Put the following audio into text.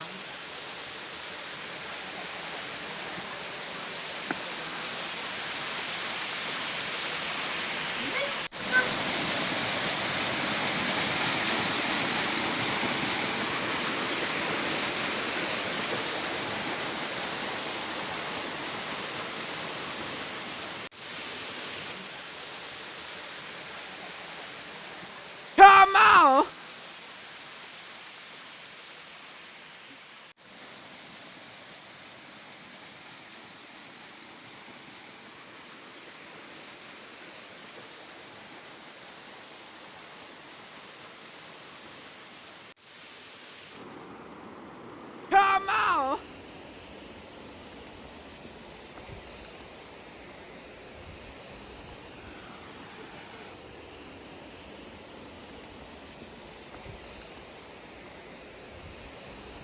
Come on! Come on!